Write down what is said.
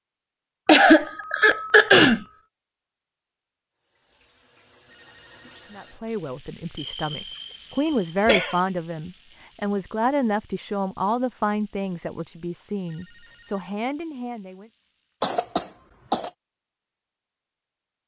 Not play well with an empty stomach. Queen was very fond of him, and was glad enough to show him all the fine things that were to be seen. So hand in hand they went